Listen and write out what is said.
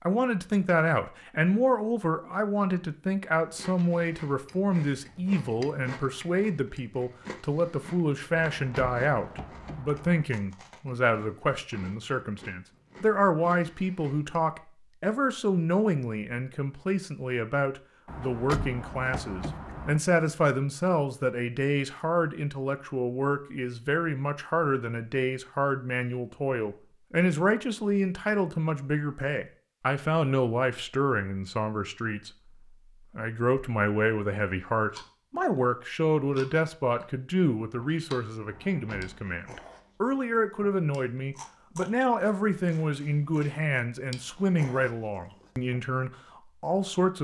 I wanted to think that out, and moreover, I wanted to think out some way to reform this evil and persuade the people to let the foolish fashion die out. But thinking was out of the question in the circumstance. There are wise people who talk ever so knowingly and complacently about the working classes, and satisfy themselves that a day's hard intellectual work is very much harder than a day's hard manual toil, and is righteously entitled to much bigger pay. I found no life stirring in somber streets. I groped my way with a heavy heart. My work showed what a despot could do with the resources of a kingdom at his command. Earlier it could have annoyed me, but now everything was in good hands and swimming right along. In turn, all sorts of